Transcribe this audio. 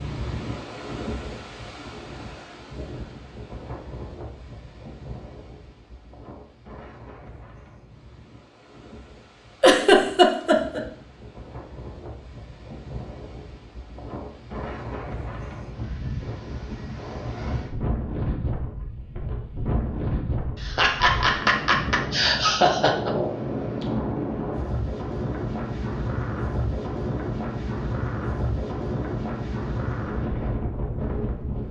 (no speech)